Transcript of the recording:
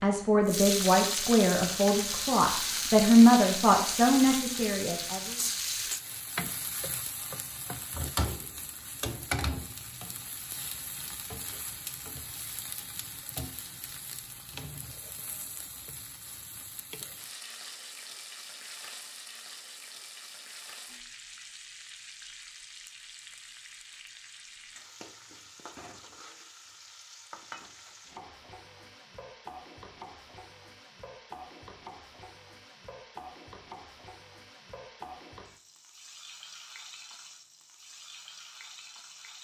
As for the big white square of folded cloth that her mother thought so necessary at every...